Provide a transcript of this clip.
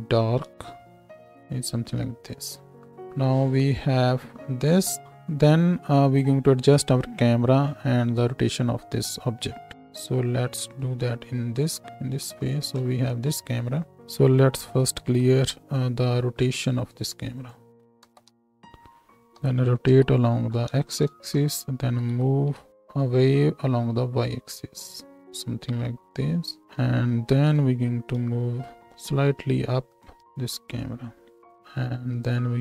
dark is something like this. Now we have this. Then we're going to adjust our camera and the rotation of this object. So let's do that in this way. So we have this camera. So let's first clear the rotation of this camera. Then rotate along the x-axis and then move away along the y-axis, something like this. And then we're going to move slightly up this camera, and then we